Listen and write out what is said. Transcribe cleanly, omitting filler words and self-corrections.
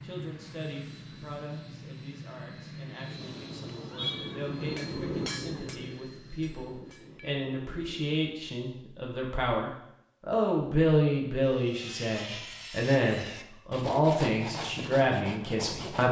Children study products of these arts and actually use them at work, they'll gain a quickened sympathy with the people and an appreciation of their power. "Oh, Billy, Billy," she said, and then, of all things, she grabbed me and kissed me.